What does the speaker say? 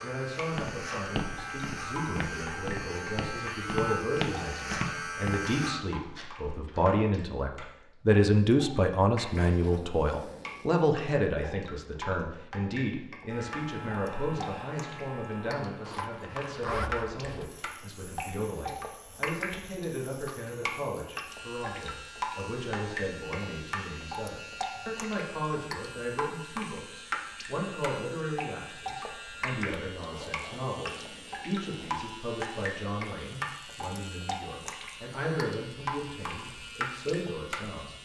As far as I'm concerned, exuberantly political addresses of the joy of early high and the deep sleep, both of body and intellect, that is induced by honest manual toil. Level-headed, I think, was the term. Indeed, in the speech of Mariposa, the highest form of endowment was to have the head set on horizontally, as with a theodolite. I was educated at Upper Canada College, Toronto, of which I was head boy in 1887. After my college work, I have written 2 books, one called Literary Lapses, and the other Nonsense Novels. Each of these is published by John Lane, London and New York, and either of them can be obtained, absurd though it sounds,